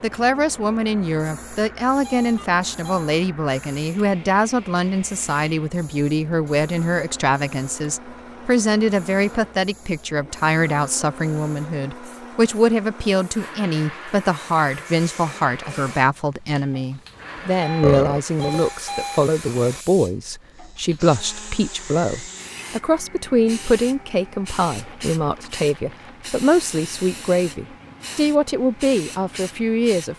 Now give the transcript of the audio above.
The cleverest woman in Europe, the elegant and fashionable Lady Blakeney, who had dazzled London society with her beauty, her wit, and her extravagances, presented a very pathetic picture of tired-out, suffering womanhood, which would have appealed to any but the hard, vengeful heart of her baffled enemy. Then, realizing the looks that followed the word boys, she blushed peach blow. "A cross between pudding, cake and pie," remarked Tavia, "but mostly sweet gravy. See what it will be after a few years of